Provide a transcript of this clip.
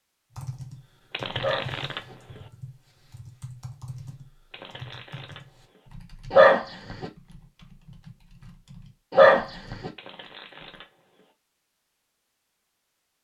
(no speech)